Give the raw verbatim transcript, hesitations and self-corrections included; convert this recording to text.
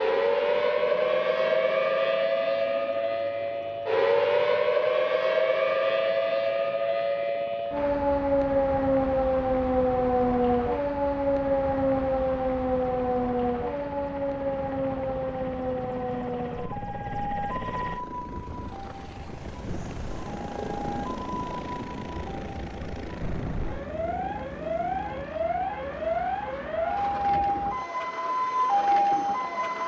(no speech)